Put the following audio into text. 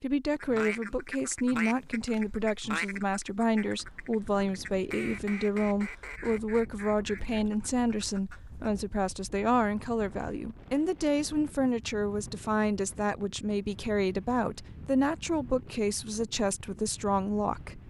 To be decorative, a bookcase need not contain the productions of the master binders, old volumes by Yves and de Rome, or the work of Roger Payne and Sanderson, unsurpassed as they are in color value. In the days when furniture was defined as that which may be carried about, the natural bookcase was a chest with a strong lock.